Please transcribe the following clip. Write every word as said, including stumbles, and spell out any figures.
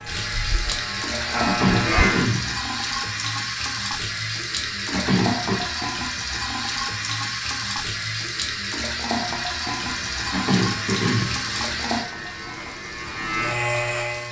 (no speech)